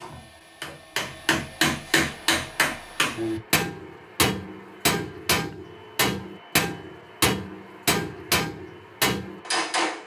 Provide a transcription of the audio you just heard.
(no speech)